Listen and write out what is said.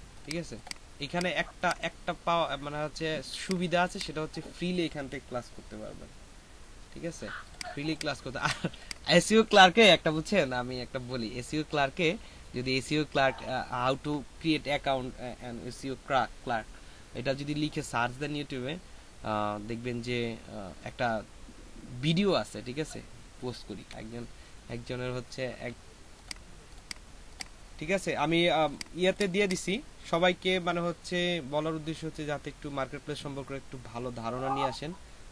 ঠিক আছে এখানে একটা পাওয়া মানে হচ্ছে সুবিধা আছে সেটা হচ্ছে ফ্রিলি এখান থেকে ক্লাস করতে পারবেন ঠিক আছে ফ্রিলি ক্লাস করতে আর এসইও ক্লার্কে একটা বুঝছেন আমি একটা বলি এসইও ক্লার্কে যদি SEO clerk how to create account and SEO clerk এটা যদি লিখে সার্চ দেন ইউটিউবে দেখবেন যে একটা ভিডিও আছে ঠিক আছে পোস্ট করি একজনের হচ্ছে ঠিক আছে আমি ইয়াতে দিয়ে দিছি সবাইকে মানে হচ্ছে বলার উদ্দেশ্য হচ্ছে যাতে একটু মার্কেট প্লেস সম্পর্কে একটু ভালো ধারণা নিয়ে আসেন